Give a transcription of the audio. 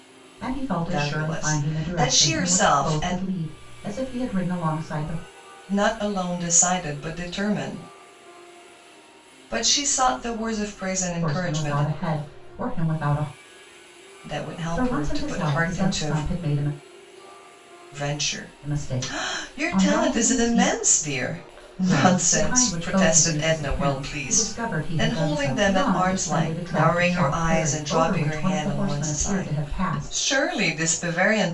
that she herself, and as if he had ridden alongside them, not alone decided but determined. But she sought the words of praise and encouragement that would help her to put heart into venture. Your talent is immense, dear. Nonsense, protested Edna, well pleased, and holding them at arm's length, narrowing her eyes and dropping her hand on one side. Surely this Bavarian